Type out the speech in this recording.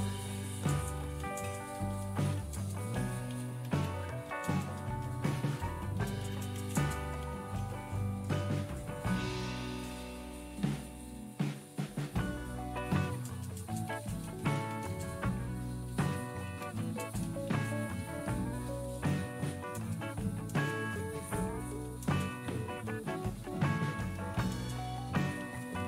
(no speech)